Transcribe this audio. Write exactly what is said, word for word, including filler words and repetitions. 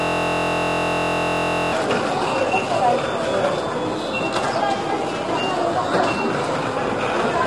(no speech)